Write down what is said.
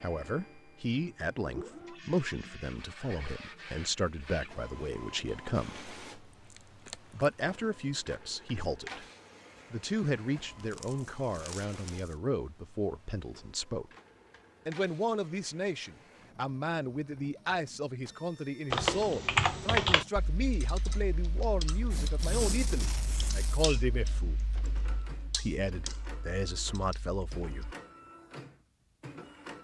However, he, at length, motioned for them to follow him, and started back by the way which he had come. But after a few steps, he halted. The two had reached their own car around on the other road before Pendleton spoke. And when one of this nation, a man with the ice of his country in his soul, tried to instruct me how to play the war music of my own Italy, I called him a fool. He added, "There's a smart fellow for you."